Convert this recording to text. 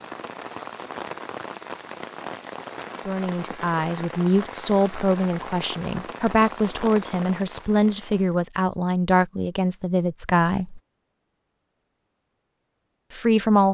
Burning into eyes with mute, soul-probing and questioning. Her back was towards him, and her splendid figure was outlined darkly against the vivid sky. Free from all